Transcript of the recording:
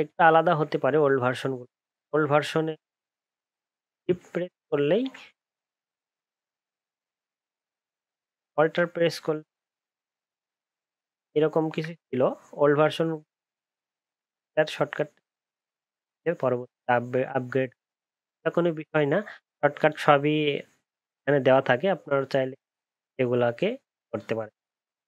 একটু আলাদা হতে পারে ওল্ড ভার্সনগুলো। ওল্ড ভার্সনে শিফট প্রেস করলেই অল্টার প্রেস করলে এরকম কিছু ছিল ওল্ড ভার্সন, তার শর্টকাট পরবর্তী আপগ্রেড কোনো বিষয় না, শর্টকাট সবই এখানে দেওয়া থাকে, আপনারা চাইলে এগুলাকে করতে পারেন।